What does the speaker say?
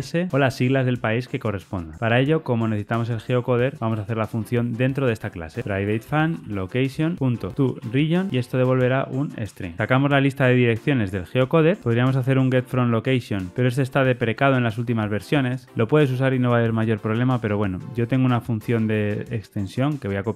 o las siglas del país que correspondan. Para ello, como necesitamos el geocoder, vamos a hacer la función dentro de esta clase, privateFun_location.toRegion, y esto devolverá un string. Sacamos la lista de direcciones del geocoder, podríamos hacer un getFromLocation, pero este está deprecado en las últimas versiones. Lo puedes usar y no va a haber mayor problema, pero bueno, yo tengo una función de extensión que voy a copiar